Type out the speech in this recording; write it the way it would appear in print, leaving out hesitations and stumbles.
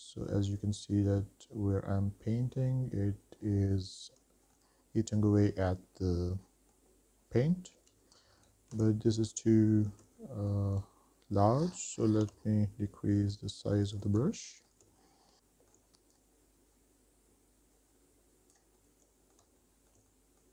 So as you can see that where I'm painting, it is eating away at the paint, but this is too large, so let me decrease the size of the brush.